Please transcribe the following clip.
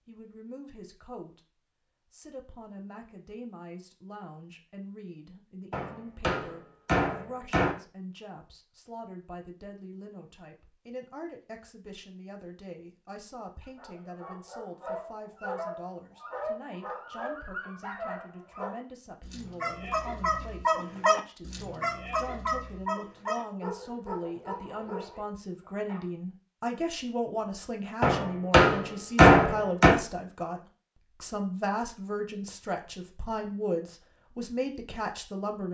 He would remove his coat, sit upon a macadamized lounge and read, in the evening paper, of Russians and Japs slaughtered by the deadly linotype. In an art exhibition the other day I saw a painting that had been sold for $5,000. Tonight John Perkins encountered a tremendous upheaval in the commonplace when he reached his door. John took it and looked long and soberly at the unresponsive grenadine. "I guess she won't want to sling hash any more when she sees the pile of dust I've got." Some vast virgin stretch of pine woods was made to catch the lumberman's